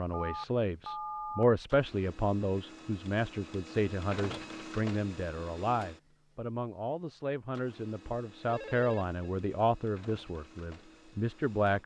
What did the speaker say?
runaway slaves, more especially upon those whose masters would say to hunters, "Bring them dead or alive." But among all the slave hunters in the part of South Carolina where the author of this work lived, Mr. Black